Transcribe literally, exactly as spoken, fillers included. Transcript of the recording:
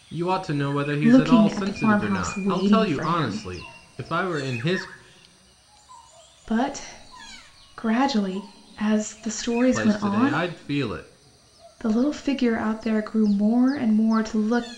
You ought to know whether he's Looking at all sensitive or not. I'll tell you honestly, him. if I were in his... But, gradually, as the stories went today, on, I'd feel it. The little figure out there grew more and more to look